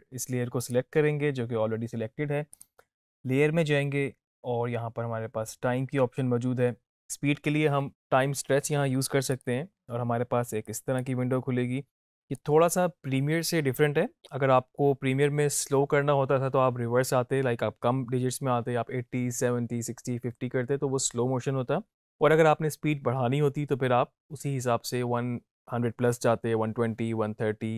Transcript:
इस लेयर को सिलेक्ट करेंगे जो कि ऑलरेडी सिलेक्टेड है। लेयर में जाएंगे और यहाँ पर हमारे पास टाइम की ऑप्शन मौजूद है। स्पीड के लिए हम टाइम स्ट्रेच यहाँ यूज़ कर सकते हैं और हमारे पास एक इस तरह की विंडो खुलेगी। ये थोड़ा सा प्रीमियर से डिफरेंट है। अगर आपको प्रीमियर में स्लो करना होता था तो आप रिवर्स आते, लाइक आप कम डिजिट्स में आते, आप 80, 70, 60, 50 करते तो वो स्लो मोशन होता। और अगर आपने स्पीड बढ़ानी होती तो फिर आप उसी हिसाब से 100 प्लस जाते, 120, 130,